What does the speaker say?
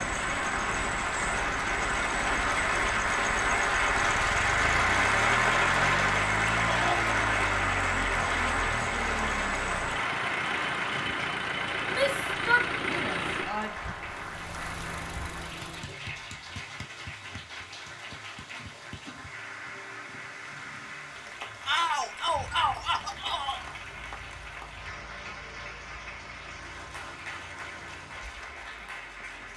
(no speech)